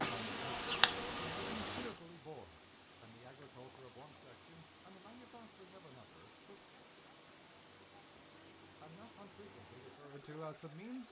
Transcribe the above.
suitably born, and the agriculture of one section and the manufacturing of another. And not unfrequently referred to as the means